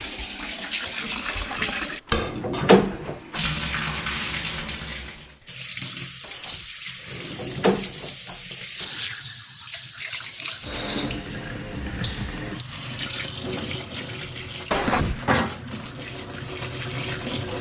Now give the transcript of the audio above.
(no speech)